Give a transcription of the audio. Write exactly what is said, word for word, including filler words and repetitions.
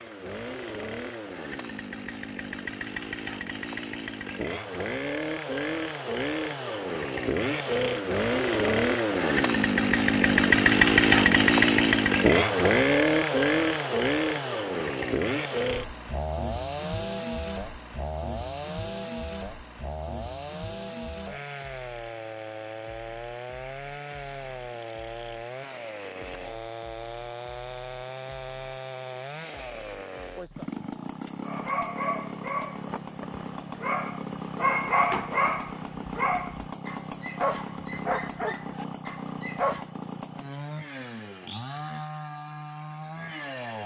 Questa.